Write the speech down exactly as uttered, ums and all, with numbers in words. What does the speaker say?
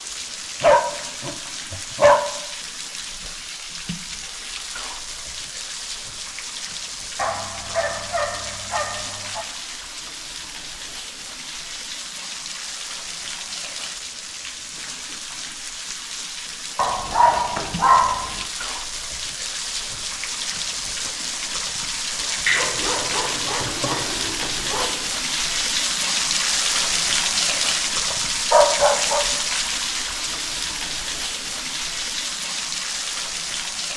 (no speech)